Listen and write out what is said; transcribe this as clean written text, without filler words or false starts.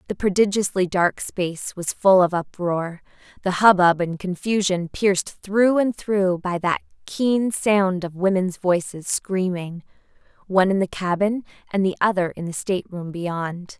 The prodigiously dark space was full of uproar. The hubbub and confusion pierced through and through by that keen sound of women's voices screaming, one in the cabin and the other in the stateroom beyond.